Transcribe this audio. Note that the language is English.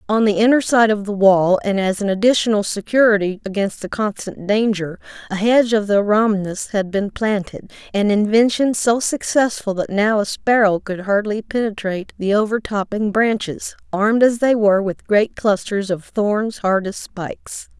on the inner side of the wall, and as an additional security against the constant danger, a hedge of the rhamnus had been planted, an invention so successful that now a sparrow could hardly penetrate the overtopping branches, armed as they were with great clusters of thorns hard as spikes.